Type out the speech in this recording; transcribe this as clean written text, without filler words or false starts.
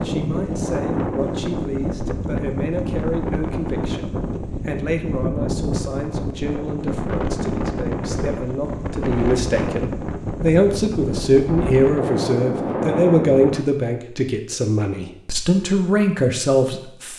She might say what she pleased, but her manner carried no conviction, and later on I saw signs of general indifference to these names that were not to be mistaken. They answered with a certain air of reserve that they were going to the bank to get some money. To rank ourselves